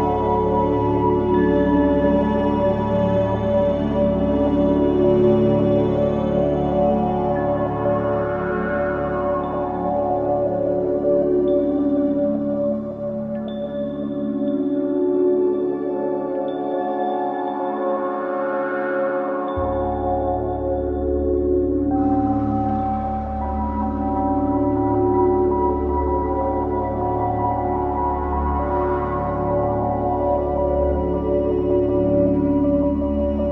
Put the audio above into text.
(no speech)